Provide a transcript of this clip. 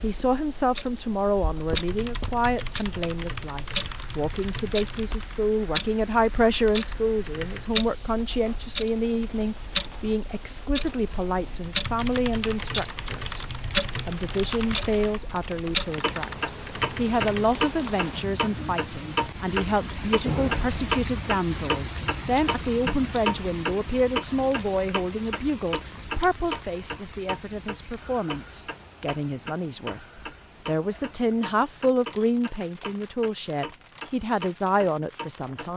He saw himself from tomorrow onward leading a quiet and blameless life, walking sedately to school, working at high pressure in school, doing his homework conscientiously in the evening, being exquisitely polite to his family and instructors. And the vision failed utterly to attract. He had a love of adventures and fighting, and he helped beautiful persecuted damsels. Then at the open French window appeared a small boy holding a bugle, purple-faced with the effort of his performance, getting his money's worth. There was the tin half full of green paint in the tool shed. He'd had his eye on it for some time.